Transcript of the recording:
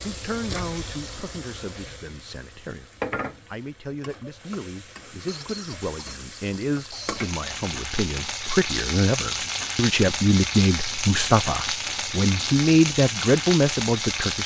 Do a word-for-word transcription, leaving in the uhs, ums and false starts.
We turn now to pleasanter subjects than sanitarium. I may tell you that Miss Neely is as good as well again, and is, in my humble opinion, prettier than ever. The chap you nicknamed Mustafa, when he made that dreadful mess about the Turkish